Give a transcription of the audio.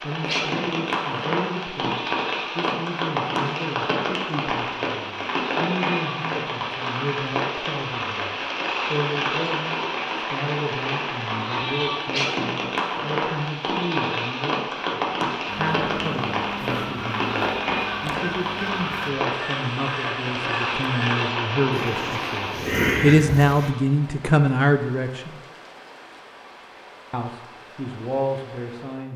It is now beginning to come in our direction. House, whose walls bear signs